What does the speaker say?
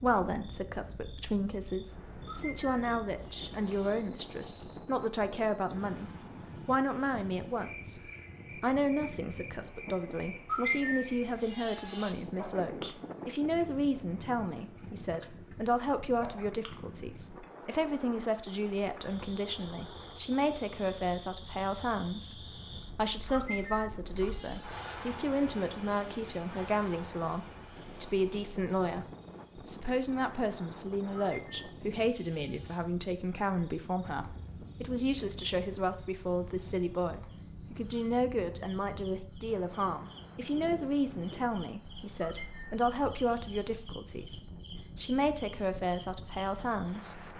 "Well then," said Cuthbert between kisses, "since you are now rich, and your own mistress, not that I care about the money, why not marry me at once?" "I know nothing," said Cuthbert doggedly, "not even if you have inherited the money of Miss Loach." "If you know the reason, tell me," he said, "and I'll help you out of your difficulties. If everything is left to Juliet unconditionally, she may take her affairs out of Hale's hands." "I should certainly advise her to do so. He's too intimate with Mariquita and her gambling salon to be a decent lawyer." Supposing that person was Selina Loach, who hated Amelia for having taken Caranby from her. It was useless to show his wrath before this silly boy, who could do no good and might do a deal of harm. "If you know the reason, tell me," he said, "and I'll help you out of your difficulties. She may take her affairs out of Hale's hands."